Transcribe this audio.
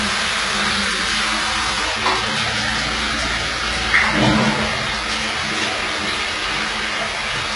(no speech)